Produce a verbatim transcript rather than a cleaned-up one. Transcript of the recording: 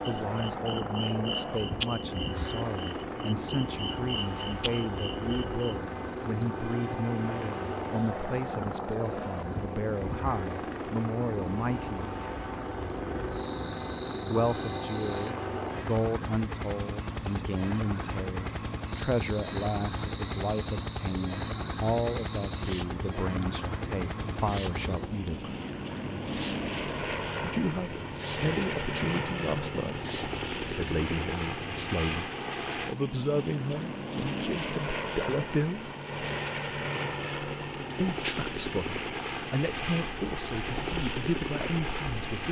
The wise old man spake much in his sorrow, and sent you greetings, and bade that ye would, when he breathed no more, on the place of his bale-farm, the barrow high, memorial mighty, wealth of jewels, gold untold, and game entailed, treasure at last with his life obtained, all of that due the brains shall take, fire shall eat it. "Did you have any opportunity last night," said Lady Henry, slowly, "of observing her and Jacob Delafield?" "Laid traps for her, and let her also perceive whither our own plans were driven.